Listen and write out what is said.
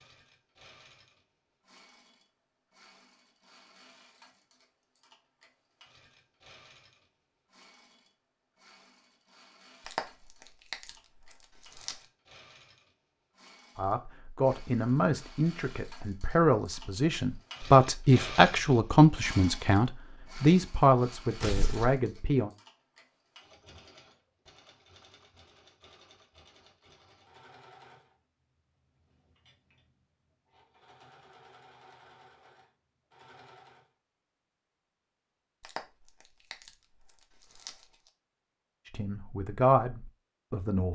got in a most intricate and perilous position. But if actual accomplishments count, these pilots with their ragged peon him with a guide of the North